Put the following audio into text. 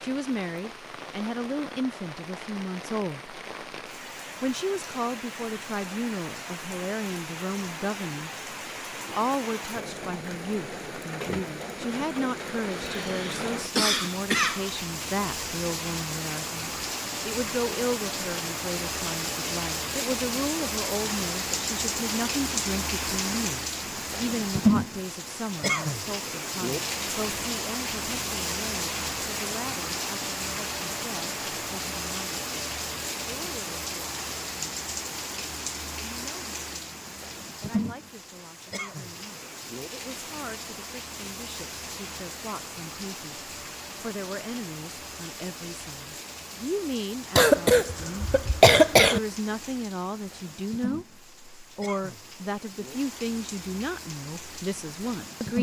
She was married and had a little infant of a few months old. When she was called before the tribunal of Hilarion, the Roman governor, all were touched by her youth and beauty. She had not courage to bear so slight a mortification as that, the old woman would argue. It would go ill with her in the greater triumphs of life. It was a rule of her old nurse that she should take nothing to drink between meals, even in the hot days of summer when the solstice time. Both he and her husband learned that the latter, after her husband's death, was her mother. They were willing to accept but I like your philosophy very much. It was hard for the Christian bishops to keep their flocks untainted, for there were enemies on every side. Do you mean, asked Augustine, that there is nothing at all that you do know? Or that of the few things you do not know, this is one?